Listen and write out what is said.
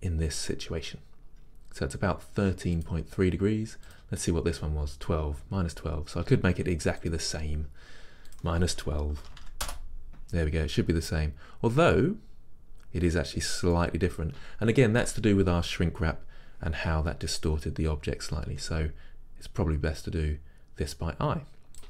in this situation. So it's about 13.3 degrees. Let's see what this one was, 12, minus 12. So I could make it exactly the same, minus 12. There we go, it should be the same. Although, it is actually slightly different. And again, that's to do with our shrink wrap and how that distorted the object slightly. So it's probably best to do this by eye.